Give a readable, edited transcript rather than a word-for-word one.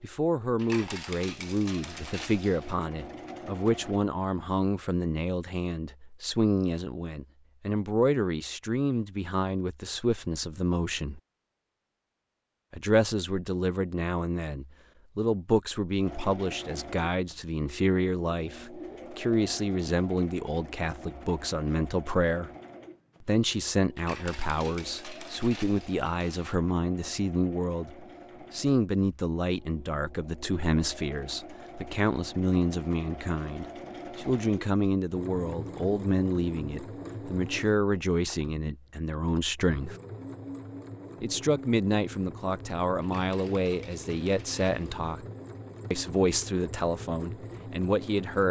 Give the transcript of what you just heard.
Before her moved a great rood with a figure upon it, of which one arm hung from the nailed hand, swinging as it went. An embroidery streamed behind with the swiftness of the motion. Addresses were delivered now and then. Little books were being published as guides to the inferior life, curiously resembling the old Catholic books on mental prayer. Then she sent out her powers, sweeping with the eyes of her mind the seething world, seeing beneath the light and dark of the two hemispheres the countless millions of mankind, children coming into the world, old men leaving it, the mature rejoicing in it and their own strength. It struck midnight from the clock tower a mile away as they yet sat and talked. His voice through the telephone, and what he had heard